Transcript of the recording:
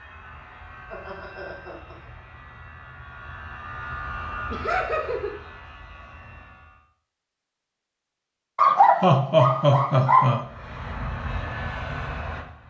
Ha ha ha ha ha.